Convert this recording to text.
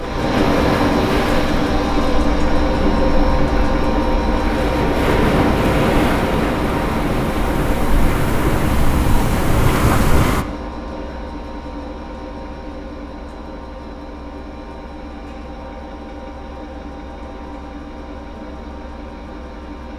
(no speech)